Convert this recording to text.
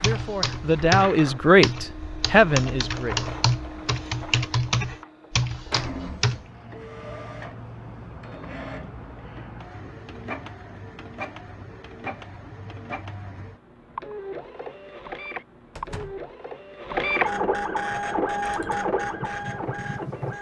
Therefore, the Tao is great. Heaven is great.